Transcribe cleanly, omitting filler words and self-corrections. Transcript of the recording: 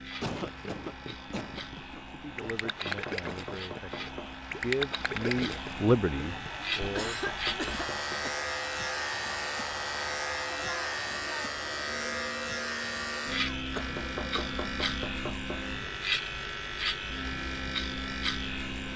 To be delivered in that manner very effective. Give me liberty, or